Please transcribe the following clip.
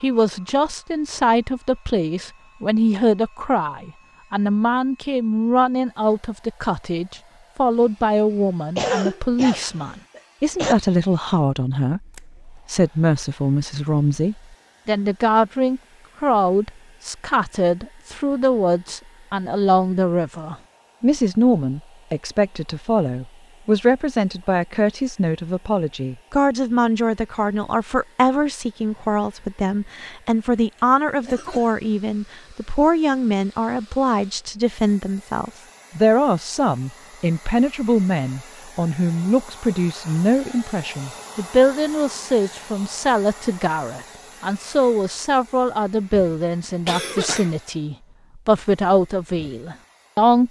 He was just in sight of the place when he heard a cry, and a man came running out of the cottage, followed by a woman and a policeman. "Isn't that a little hard on her?" said merciful Mrs. Romsey. Then the gathering crowd scattered through the woods and along the river. Mrs. Norman, expected to follow, was represented by a courteous note of apology. "Guards of Monsieur the Cardinal are forever seeking quarrels with them, and for the honour of the corps even, the poor young men are obliged to defend themselves." There are some impenetrable men on whom looks produce no impression. The building was searched from cellar to garret, and so were several other buildings in that vicinity, but without avail. Long